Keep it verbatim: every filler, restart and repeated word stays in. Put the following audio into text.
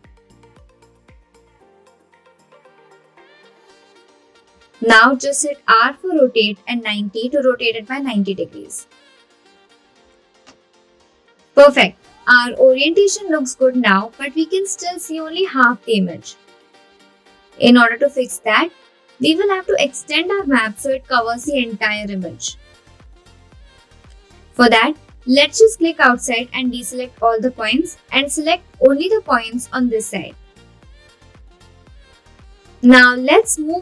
Now just hit R for rotate and ninety to rotate it by ninety degrees. Perfect. Our orientation looks good now, but we can still see only half the image. In order to fix that, we will have to extend our map so it covers the entire image. For that, let's just click outside and deselect all the points and select only the points on this side. Now let's move